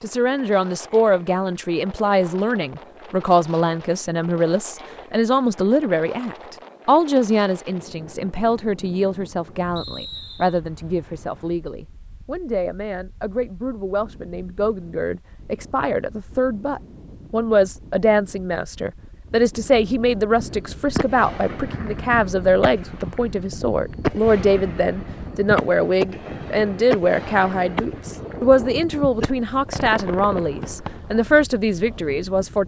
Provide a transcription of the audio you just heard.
To surrender on the score of gallantry implies learning, recalls Menelaus and Amaryllis, and is almost a literary act. All Josiana's instincts impelled her to yield herself gallantly, rather than to give herself legally. One day a man, a great brute of a Welshman named Gogengird, expired at the third butt. One was a dancing master. That is to say, he made the rustics frisk about by pricking the calves of their legs with the point of his sword. Lord David, then, did not wear a wig, and did wear cowhide boots. It was the interval between Hochstadt and Ramillies, and the first of these victories was for